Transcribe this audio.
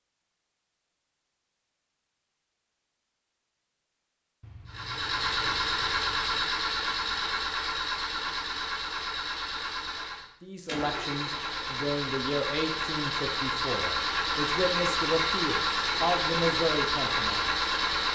These elections during the year 1854, which witnessed the repeal of the Missouri Compromise.